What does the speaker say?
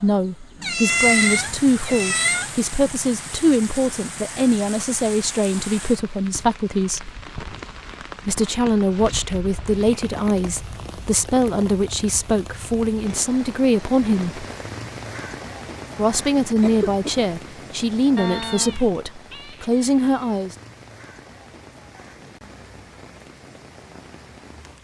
No, his brain was too full, his purposes too important for any unnecessary strain to be put upon his faculties. Mr. Challoner watched her with dilated eyes, the spell under which she spoke falling in some degree upon him. Grasping at a nearby chair, she leaned on it for support, closing her eyes.